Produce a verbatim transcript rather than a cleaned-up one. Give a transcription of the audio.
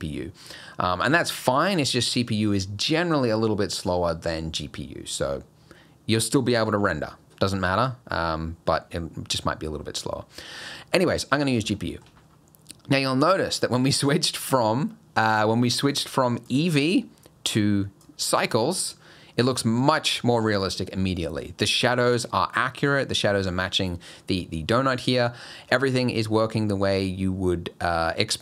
P U. Um, and that's fine. It's just C P U is generally a little bit slower than G P U. So you'll still be able to render. Doesn't matter, um, but it just might be a little bit slower. Anyways, I'm going to use G P U. Now you'll notice that when we switched from uh, when we switched from Eevee to Cycles, it looks much more realistic immediately. The shadows are accurate. The shadows are matching the, the donut here. Everything is working the way you would uh, expect.